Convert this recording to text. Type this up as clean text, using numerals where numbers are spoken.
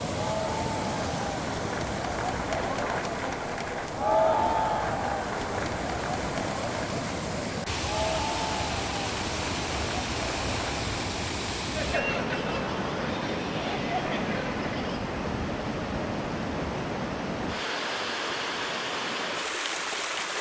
(no speech)